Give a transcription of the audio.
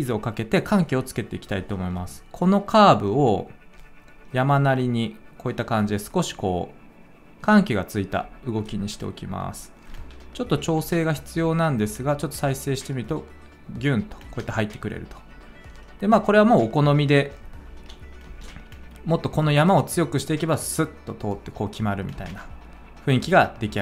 ーズをかけて緩急をつけていきたいと思います。このカーブを山なりにこういった感じで少しこう緩急がついた動きにしておきます。ちょっと調整が必要なんですが、ちょっと再生してみるとギュンとこうやって入ってくれると。でこれはもうお好みで、もっとこの山を強くしていけばスッと通ってこう決まるみたいな雰囲気が出来上がります。